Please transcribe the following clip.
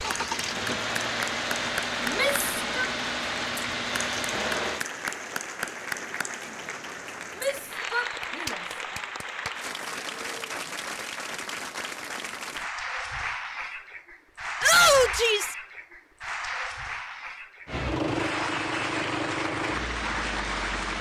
Jeez!